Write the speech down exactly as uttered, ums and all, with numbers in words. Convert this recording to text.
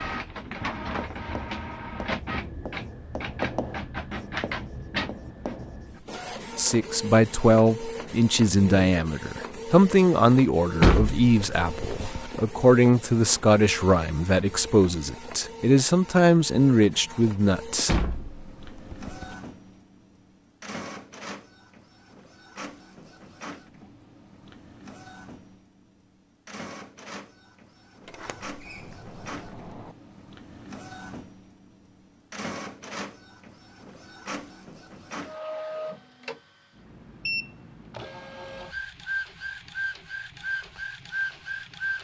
six by twelve inches in diameter, something on the order of Eve's apple, according to the Scottish rhyme that exposes it. It is sometimes enriched with nuts.